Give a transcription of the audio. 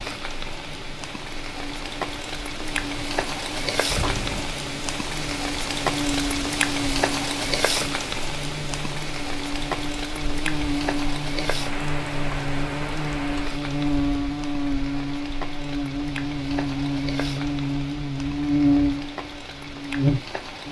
(no speech)